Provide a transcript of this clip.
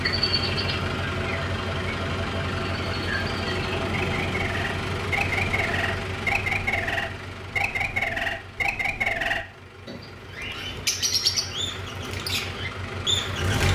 (no speech)